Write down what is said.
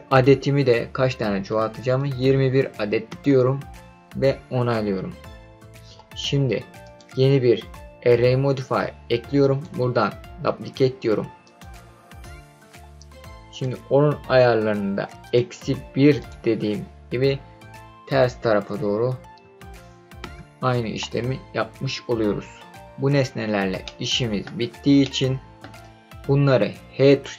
Adetimi de kaç tane çoğaltacağımı 21 adet diyorum ve onaylıyorum. Şimdi yeni bir array modifier ekliyorum. Buradan duplicate diyorum. Şimdi onun ayarlarında -1 dediğim gibi ters tarafa doğru aynı işlemi yapmış oluyoruz. Bu nesnelerle işimiz bittiği için bunları H